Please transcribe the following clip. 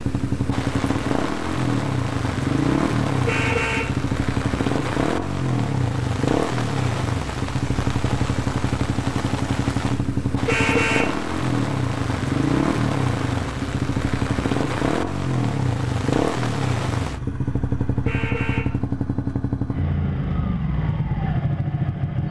(no speech)